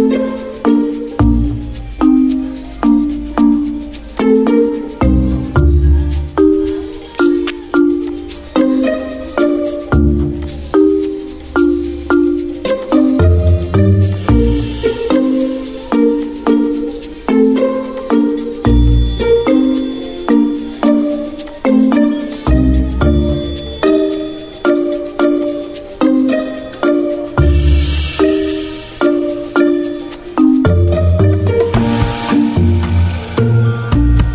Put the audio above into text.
(no speech)